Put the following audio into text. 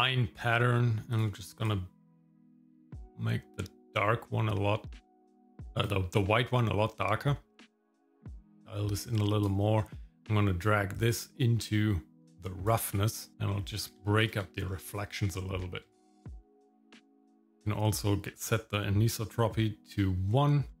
line pattern. I'm just gonna make the dark one a lot, the white one a lot darker. Dial this in a little more. I'm gonna drag this into the roughness and I'll just break up the reflections a little bit. You can also set the anisotropy to 1